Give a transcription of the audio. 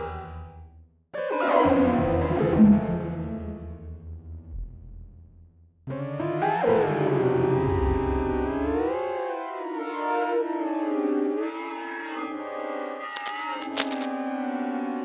(no speech)